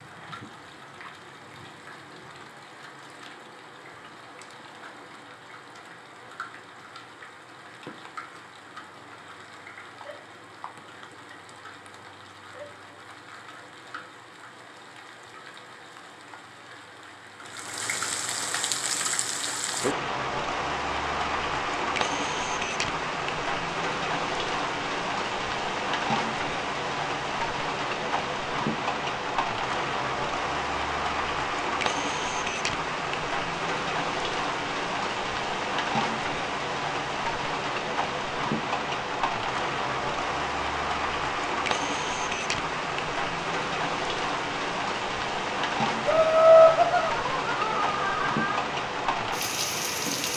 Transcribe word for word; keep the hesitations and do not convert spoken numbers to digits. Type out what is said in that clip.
(no speech)